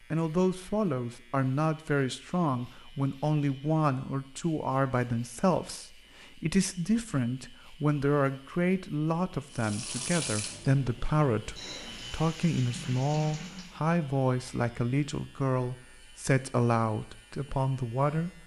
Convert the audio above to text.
And although swallows are not very strong when only one or two are by themselves, it is different when there are a great lot of them together. Then the parrot, talking in a small, high voice like a little girl, said aloud upon the water,